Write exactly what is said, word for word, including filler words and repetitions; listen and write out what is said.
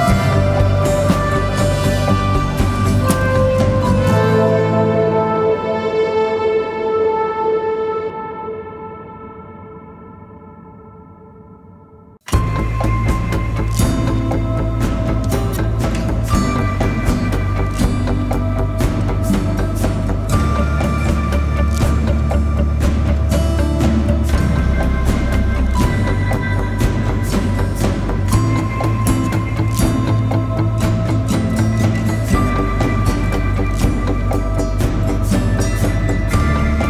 (no speech)